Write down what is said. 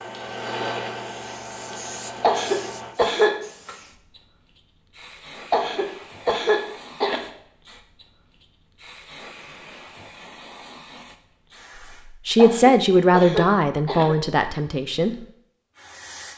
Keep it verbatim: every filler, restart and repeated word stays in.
She had said she would rather die than fall into that temptation.